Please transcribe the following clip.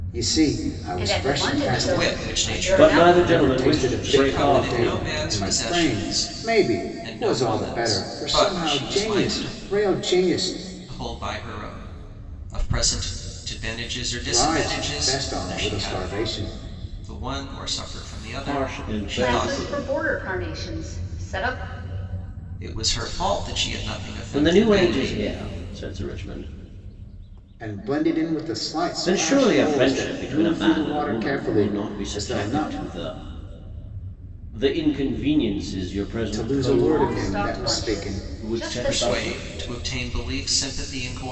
You see, I was fresh and fast which nature. But neither gentleman wished to break off my brains. Maybe it was all the better, for somehow genius, real genius. To hold by her own, of present advantages or disadvantages. Best on a little starvation. The one or suffered from the other. Chances for border carnations. Set up. It was her fault that she had nothing of them. When the New Ages, yeah, said Sir Richmond. And blended in with the slight splash. Then surely a friendship between a man and a woman will not be subjected to the inconveniences your present to lose a word of him that was speaken. Would persuade, to obtain belief, sympathy, and